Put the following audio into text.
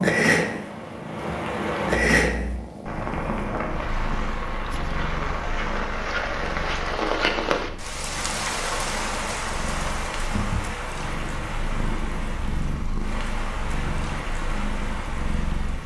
(no speech)